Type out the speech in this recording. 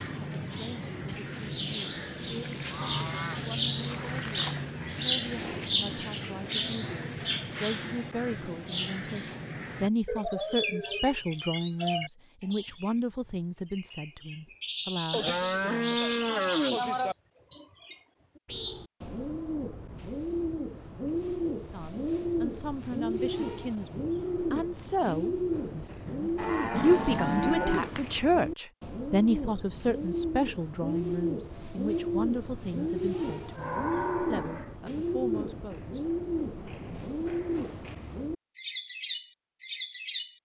Dresden is very cold in the winter. Then he thought of certain special drawing rooms in which wonderful things had been said to him, aloud. And some for an ambitious kinsman. And so, said Mrs. Hall, you've begun to attack the church. Then he thought of certain special drawing rooms in which wonderful things had been said to him, level at the foremost boats.